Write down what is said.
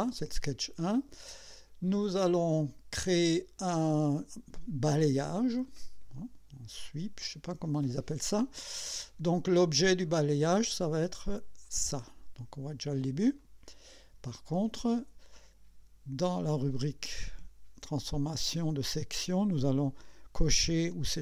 c'est le sketch 1. Nous allons créer un balayage, un sweep, je ne sais pas comment ils appellent ça. Donc l'objet du balayage, ça va être ça. Donc on voit déjà le début. Par contre, dans la rubrique transformation de section, nous allons cocher où c'est